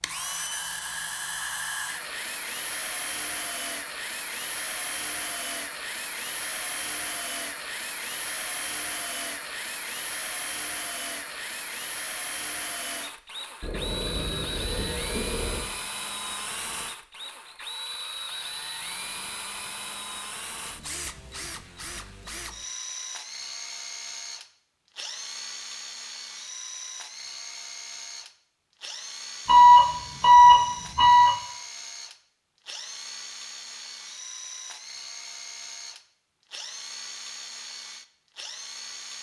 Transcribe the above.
(no speech)